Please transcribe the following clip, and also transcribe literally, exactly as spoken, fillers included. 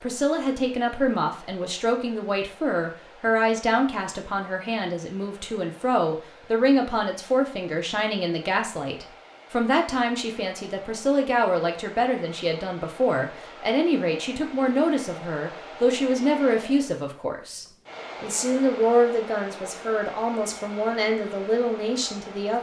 Priscilla had taken up her muff and was stroking the white fur, her eyes downcast upon her hand as it moved to and fro, the ring upon its forefinger shining in the gaslight. From that time she fancied that Priscilla Gower liked her better than she had done before. At any rate, she took more notice of her, though she was never effusive, of course. And soon the roar of the guns was heard almost from one end of the little nation to the other.